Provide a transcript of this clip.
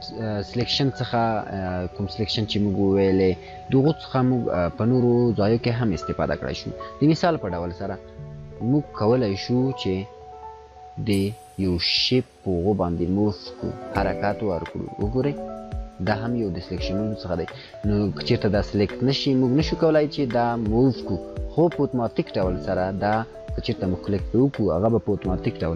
سلیکشن څخه کوم سلیکشن چې موږ ویلې دغه څخه موږ په نورو ځایو کې هم استفاده کړای شو د مثال په ډول سره موږ کولای شو چې د یو شیپ په هغو باندې موف کړو حرکات ورکړو وګورئ دا هم یو د سلیکشنونو څخه دی نو چېرته دا سلیکټ نشي موږ نشو کولی چې دا موف کړو خو په اتوماتیک ډول سره دا که چېرته موږ کلیک وکړو هغه به په اتوماتیک ډول